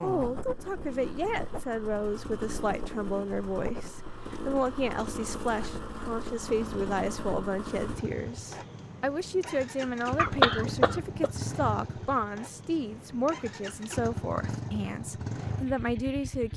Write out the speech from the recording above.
Oh, don't talk of it yet, said Rose with a slight tremble in her voice, and looking at Elsie's conscious face with eyes full of unshed tears. I wish you to examine all their papers, certificates of stock, bonds, deeds, mortgages, and so forth, Anne, and that my duty to the